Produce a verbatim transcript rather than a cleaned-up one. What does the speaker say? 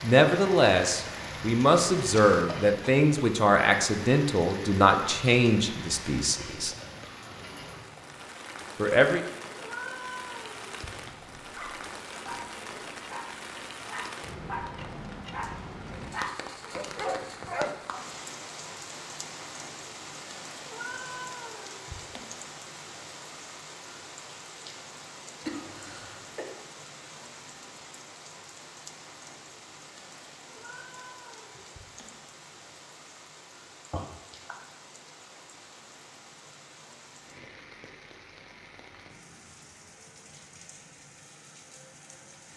Nevertheless, we must observe that things which are accidental do not change the species. For every